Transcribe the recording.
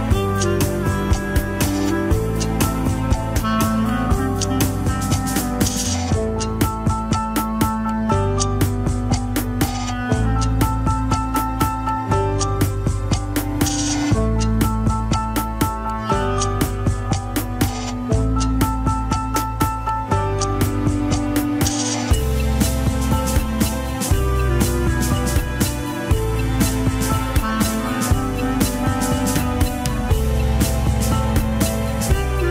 (no speech)